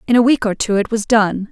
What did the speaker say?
In a week or two it was done.